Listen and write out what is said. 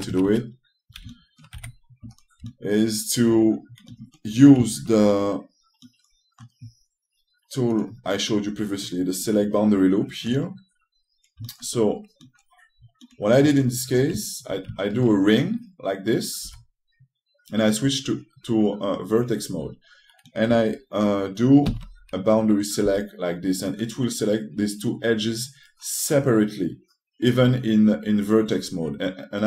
to do it is to use the tool I showed you previously, the select boundary loop here. So what I did in this case, I do a ring like this, and I switch to vertex mode, and I do a boundary select like this, and it will select these two edges separately, even in vertex mode. And